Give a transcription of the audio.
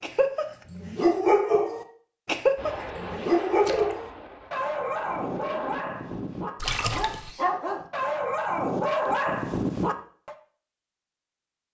(no speech)